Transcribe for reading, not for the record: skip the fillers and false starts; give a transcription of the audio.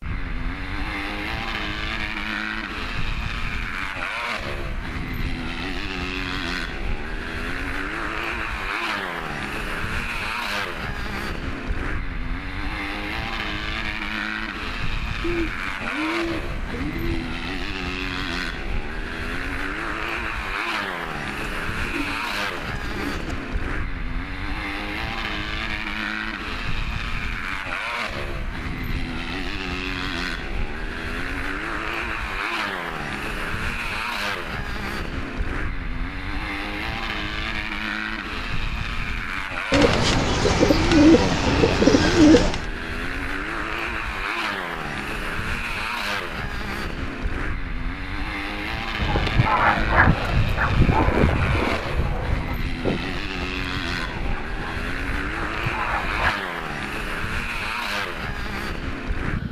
(no speech)